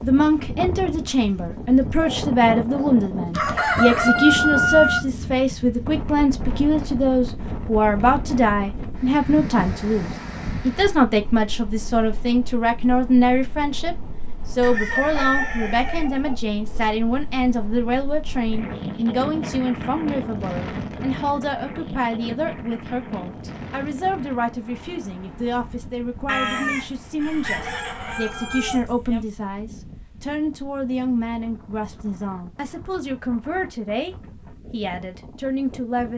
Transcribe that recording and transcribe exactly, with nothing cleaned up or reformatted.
The monk entered the chamber and approached the bed of the wounded man. The executioner searched his face with the quick glance peculiar to those who are about to die and have no time to lose. It does not take much of this sort of thing to wreck an ordinary friendship, so before long Rebecca and Emma Jane sat in one end of the railway train in going to and from Riverboro, and Huldah occupied the other with her quote. "I reserve the right of refusing if the office they required of me should seem unjust." The executioner opened his eyes, turned toward the young man and grasped his arm. "I suppose you're converted, eh?" he added, turning to Levin